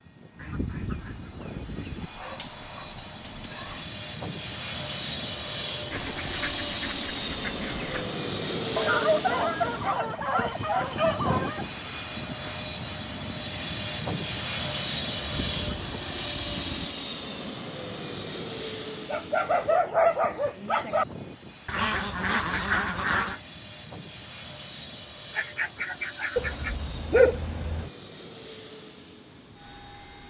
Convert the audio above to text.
(no speech)